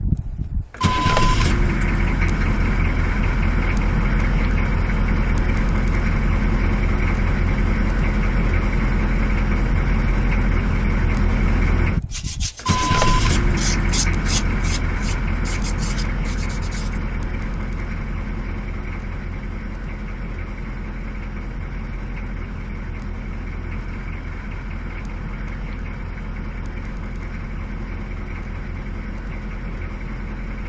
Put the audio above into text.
(no speech)